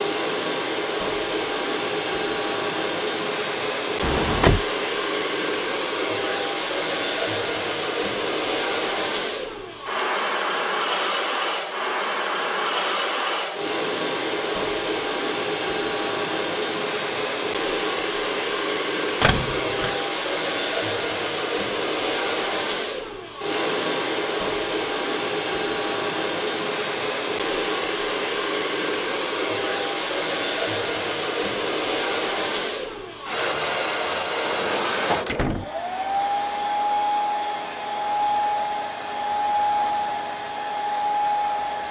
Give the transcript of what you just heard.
(no speech)